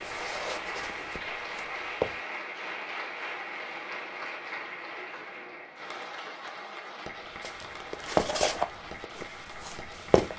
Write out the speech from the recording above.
(no speech)